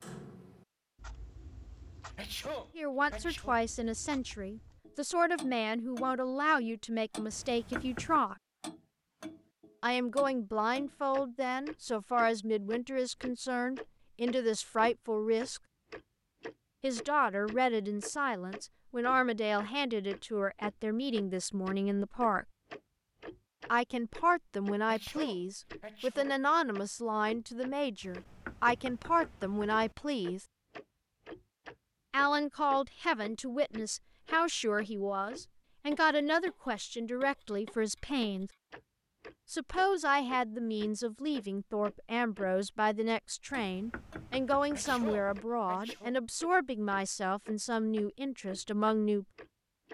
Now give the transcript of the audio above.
Here once or twice in a century, the sort of man who won't allow you to make a mistake if you try. I am going blindfold, then, so far as Midwinter is concerned, into this frightful risk. His daughter read it in silence when Armadale handed it to her at their meeting this morning in the park. I can part them when I please, with an anonymous line to the Major. I can part them when I please. Alan called heaven to witness how sure he was, and got another question directly for his pains. Suppose I had the means of leaving Thorpe Ambrose by the next train, and going somewhere abroad, and absorbing myself in some new interest among new